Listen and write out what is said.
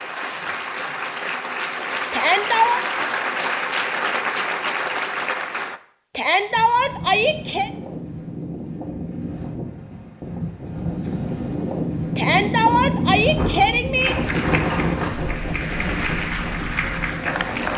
$10? $10? Are you kidding? $10? Are you kidding me?